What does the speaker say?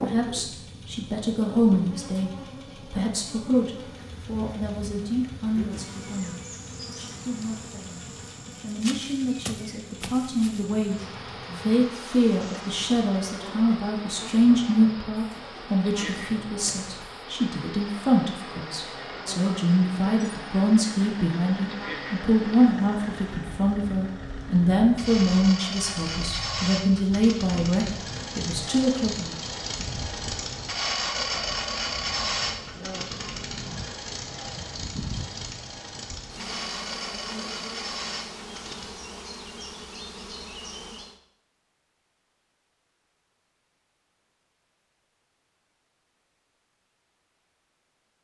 Perhaps she'd better go home the next day. Perhaps for good, for there was a deep unrest within her that she could not bear. The premonition that she was at the parting of the way, the vague fear of the shadows that hung about the strange new path on which her feet were set. She did it in front, of course. So June divided the bronze heap behind her and pulled one half of it in front of her, and then for a moment she was helpless. It had been delayed by a wreck. It was 2 o'clock.